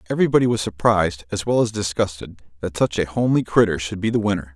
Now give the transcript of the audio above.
Everybody was surprised as well as disgusted that such a homely critter should be the winner.